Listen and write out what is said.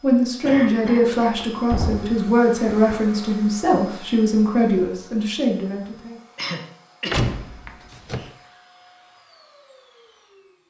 When the strange idea flashed across her that his words had reference to himself, she was incredulous and ashamed of entertaining.